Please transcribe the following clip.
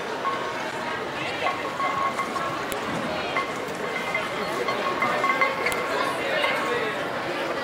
(no speech)